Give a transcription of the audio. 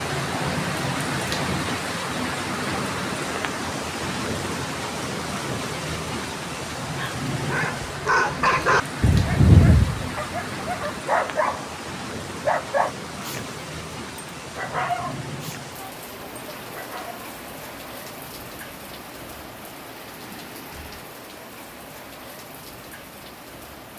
(no speech)